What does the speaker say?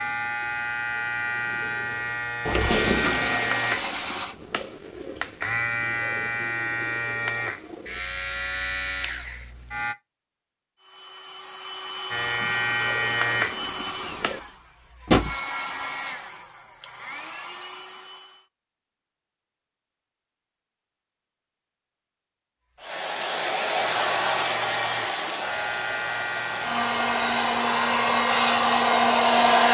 (no speech)